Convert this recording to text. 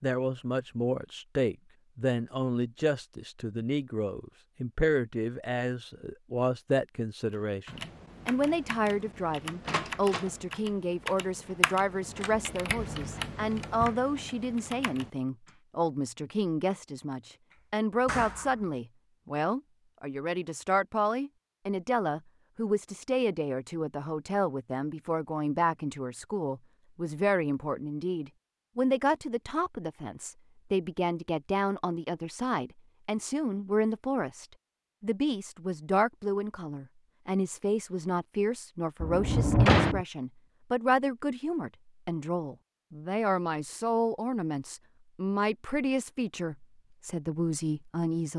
There was much more at stake than only justice to the Negroes, imperative as was that consideration. And when they tired of driving, old Mr. King gave orders for the drivers to rest their horses. And although she didn't say anything, old Mr. King guessed as much, and broke out suddenly, "Well, are you ready to start, Polly?" And Adela, who was to stay a day or two at the hotel with them before going back into her school, was very important indeed. When they got to the top of the fence, they began to get down on the other side, and soon were in the forest. The beast was dark blue in color, and his face was not fierce nor ferocious in expression, but rather good-humored and droll. "They are my sole ornaments, my prettiest feature," said the Woozy uneasily.